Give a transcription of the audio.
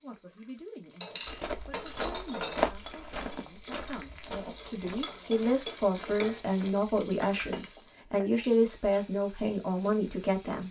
What would he be doing anyway? But before we know it, our first guest has come. To be, he lives for first and novel reactions, and usually spares no pain or money to get them.